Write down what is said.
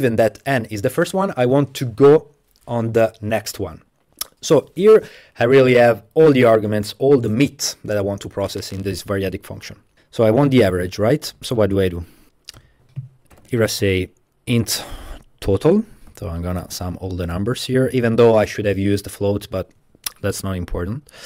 given that n is the first one, I want to go on the next one. So here I really have all the arguments, all the meat that I want to process in this variadic function. So I want the average, right? So what do? Here I say int total. So I'm gonna sum all the numbers here, even though I should have used the float, but that's not important.